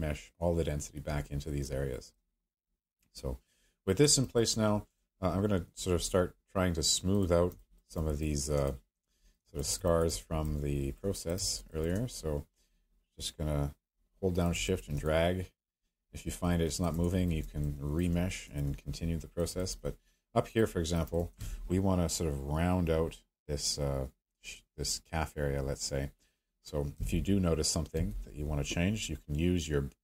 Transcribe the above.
mesh all the density back into these areas. So with this in place now, I'm going to sort of start trying to smooth out some of these sort of scars from the process earlier. So just going to hold down Shift and drag. If you find it's not moving, you can remesh and continue the process. But up here, for example, we want to sort of round out this this calf area, let's say. So if you do notice something that you want to change, you can use your